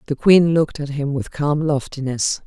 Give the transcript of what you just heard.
The Queen looked at him with calm loftiness.